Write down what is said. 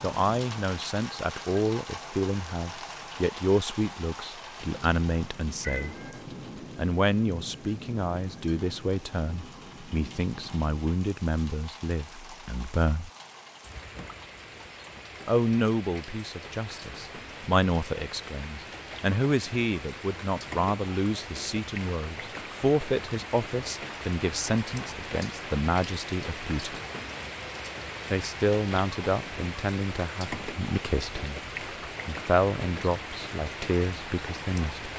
So I no sense at all of feeling have, yet your sweet looks do animate and save. And when your speaking eyes do this way turn, methinks my wounded members live and burn. O noble piece of justice, mine author exclaims, and who is he that would not rather lose his seat and robes, forfeit his office, than give sentence against the majesty of beauty? They still mounted up, intending to have kissed him, and fell in drops like tears because they missed him.